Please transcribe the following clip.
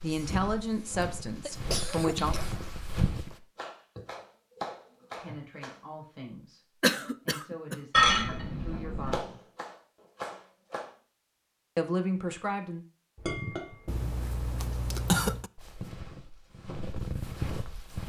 The intelligent substance from which all penetrate all things, and so it is through your body. Of living prescribed in